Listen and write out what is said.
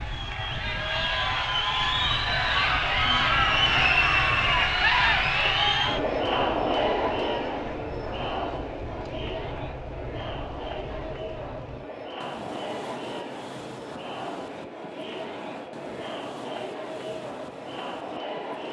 (no speech)